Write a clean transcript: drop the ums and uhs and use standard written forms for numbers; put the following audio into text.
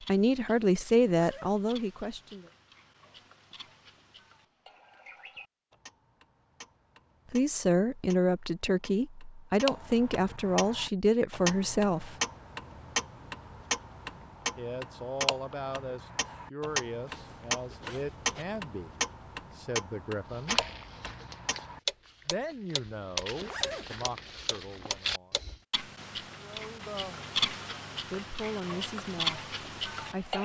I need hardly say that, although he questioned it. "Please, sir," interrupted Turkey, "I don't think, after all, she did it for herself." "It's all about as curious as it can be," said the Gryphon. "Then, you know," the Mock Turtle went on, "throw them." Good pull on Mrs. Moth. I found